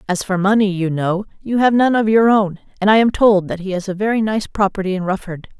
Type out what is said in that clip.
As for money, you know, you have none of your own, and I am told that he has a very nice property in Rufford.